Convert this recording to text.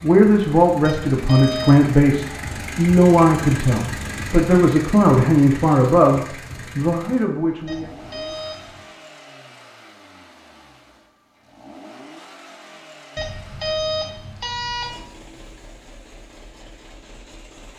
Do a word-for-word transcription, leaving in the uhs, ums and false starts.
Where this vault rested upon its plant base, no eye could tell, but there was a cloud hanging far above, the height of which we...